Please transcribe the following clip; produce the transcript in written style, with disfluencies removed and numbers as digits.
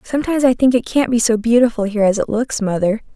Sometimes I think it can't be so beautiful here as it looks, Mother.